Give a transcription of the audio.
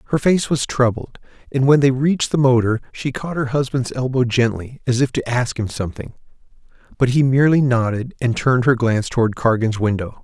Her face was troubled, and when they reached the motor, she caught her husband's elbow gently, as if to ask him something. But he merely nodded and turned her glance toward Cargan's window.